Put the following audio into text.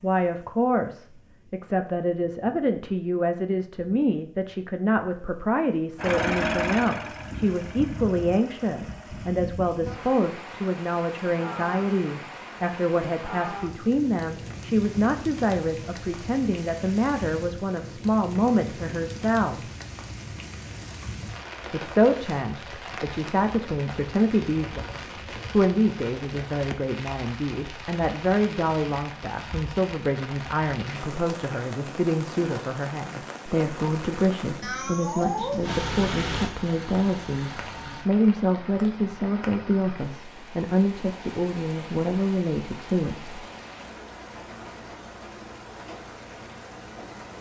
"Why, of course; except that it is evident to you, as it is to me, that she could not with propriety say anything else. She was equally anxious, and as well disposed to acknowledge her anxiety. After what had passed between them, she was not desirous of pretending that the matter was one of small moment to herself." It so chanced that she sat between Sir Timothy Beeswax, who in these days was a very great man indeed, and that very jolly Longstaff whom Silverbridge in his irony had proposed to her as a fitting suitor for her hand. Therefore Dubritius, inasmuch as the port was kept in his diocese, made himself ready to celebrate the office and undertake the ordering of whatever related to it.